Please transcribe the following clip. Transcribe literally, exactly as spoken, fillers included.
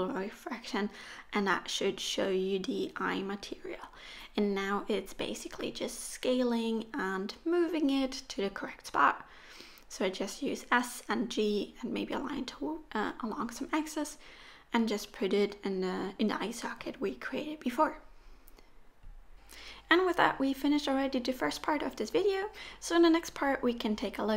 refraction, and that should show you the eye material. And now it's basically just scaling and moving it to the correct spot. So I just use S and G and maybe a line tool uh, along some axes and just put it in the, in the eye socket we created before. And with that, we finished already the first part of this video. So in the next part, we can take a look